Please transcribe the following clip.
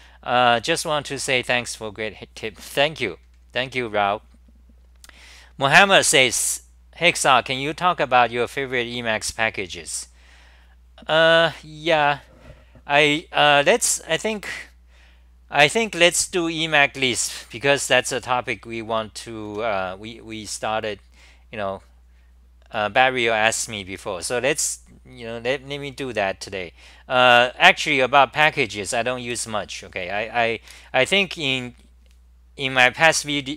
Just want to say thanks for great tip. Thank you, Rao. Mohammed says, Hexa, can you talk about your favorite Emacs packages? Yeah, I think let's do Emacs list, because that's a topic we want to we started, Barrio asked me before, so let's let me do that today. Actually, about packages, I don't use much. Okay, I think in my past